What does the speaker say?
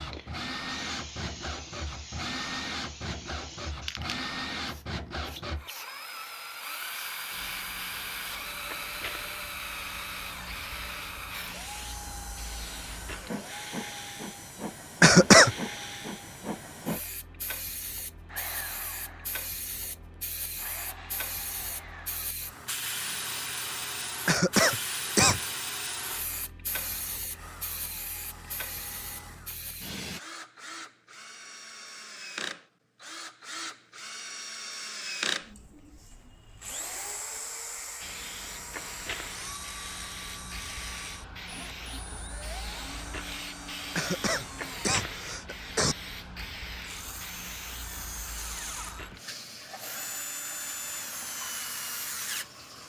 (no speech)